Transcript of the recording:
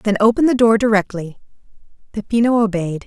then open the door directly. Peppino obeyed.